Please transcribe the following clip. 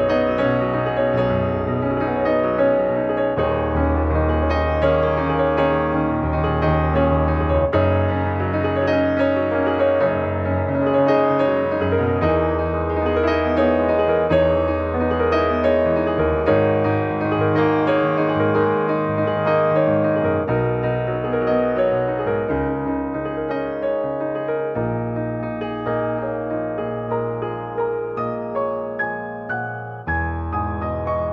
(no speech)